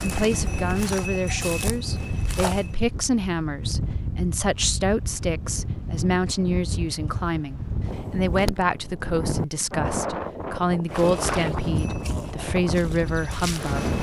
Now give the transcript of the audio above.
In place of guns over their shoulders, they had picks and hammers, and such stout sticks as mountaineers use in climbing. And they went back to the coast in disgust, calling the gold stampede the Fraser River humbug.